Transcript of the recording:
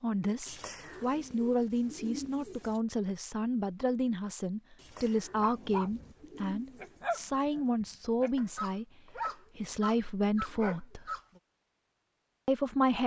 On this, wise Nur al-Din ceased not to counsel his son Badr al-Din Hasan till his hour came, and, sighing one sobbing sigh, his life went forth. Life of my head!